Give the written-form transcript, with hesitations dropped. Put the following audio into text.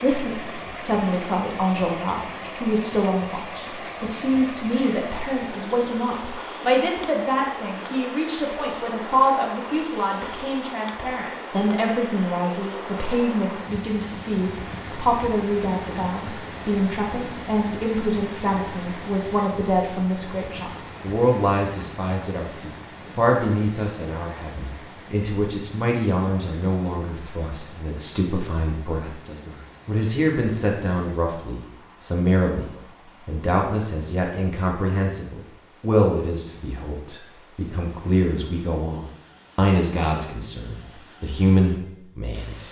Listen, suddenly cried Enjolras, who was still on the watch. It seems to me that Paris is waking up. By dint of advancing, he reached a point where the fog of the fusillade became transparent. Then everything rises, the pavements begin to see. Popular redouts abound. The intrepid and imprudent Janickin was one of the dead from this grape shop. The world lies despised at our feet, far beneath us and our heaven, into which its mighty arms are no longer thrust, and its stupefying breath does not. What has here been set down roughly, summarily, and doubtless as yet incomprehensibly, will, it is to be hoped, become clear as we go on. Mine is God's concern, the human man's.